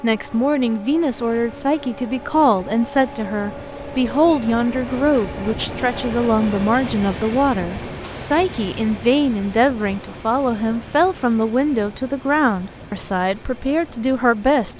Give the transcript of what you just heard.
Next morning Venus ordered Psyche to be called and said to her, "Behold yonder grove which stretches along the margin of the water." Psyche, in vain endeavoring to follow him, fell from the window to the ground. Her side prepared to do her best